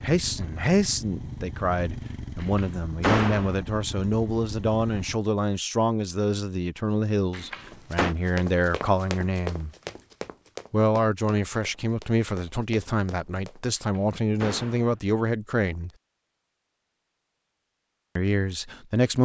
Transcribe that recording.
"Hasten, hasten!" they cried, and one of them, a young man with a torso noble as the dawn and shoulder lines strong as those of the eternal hills, ran here and there, calling her name. Well, our Johnny Fresh came up to me for the 20th time that night, this time wanting to know something about the overhead crane. Their ears. The next moment